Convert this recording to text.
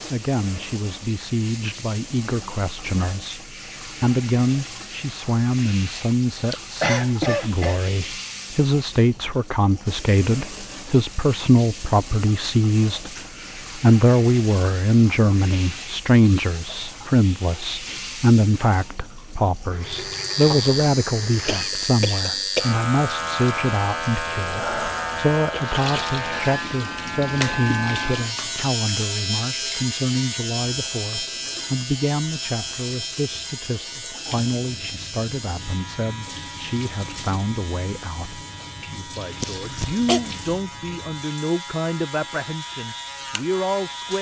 Again she was besieged by eager questioners, and again she swam in sunset seas of glory. His estates were confiscated, his personal property seized, and there we were in Germany, strangers, friendless, and in fact, paupers. There was a radical defect somewhere, and I must search it out and kill it. So at the top of chapter 17 I put a calendar remark concerning July the 4th, and began the chapter with this statistic. Finally she started up and said she had found a way out. Replied George, "You don't be under no kind of apprehension. We're all square."